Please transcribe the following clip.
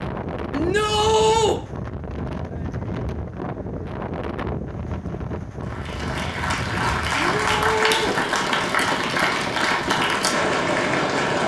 No!